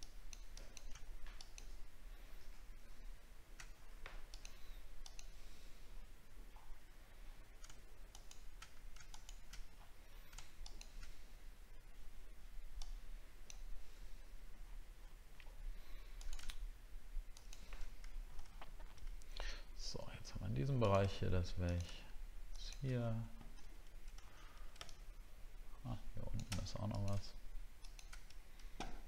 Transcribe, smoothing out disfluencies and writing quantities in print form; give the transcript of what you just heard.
So, jetzt haben wir in diesem Bereich hier das Weg. Hier. Hier unten ist auch noch was.